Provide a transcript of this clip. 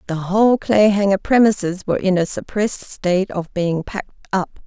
The whole Clayhanger premises were in a suppressed state of being packed up